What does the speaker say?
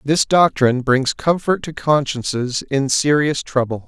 This doctrine brings comfort to consciences in serious trouble.